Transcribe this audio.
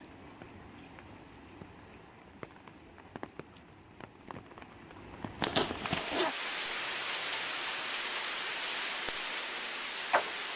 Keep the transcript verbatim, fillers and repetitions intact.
(no speech)